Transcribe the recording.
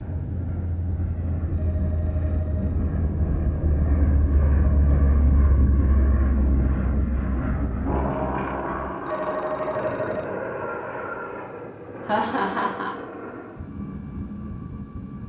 (no speech)